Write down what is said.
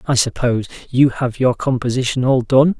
I suppose you have your composition all done?